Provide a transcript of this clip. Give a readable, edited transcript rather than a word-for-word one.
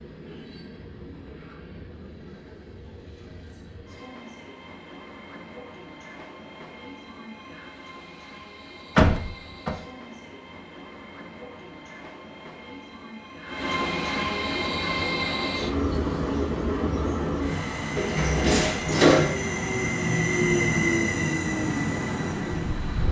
(no speech)